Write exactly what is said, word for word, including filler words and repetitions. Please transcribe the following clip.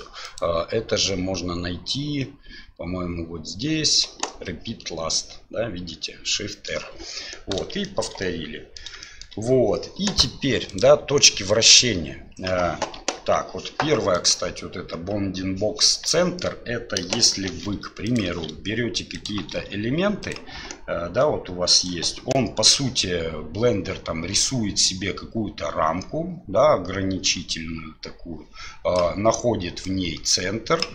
Это же можно найти, по-моему, вот здесь. Repeat last. Да, видите? Shift-R. Вот. И повторили. Вот. И теперь, да, точки вращения. Так, вот первое, кстати, вот это bounding box центр, это если вы, к примеру, берете какие-то элементы, да, вот у вас есть, он, по сути, Blender там рисует себе какую-то рамку, да, ограничительную такую, находит в ней центр.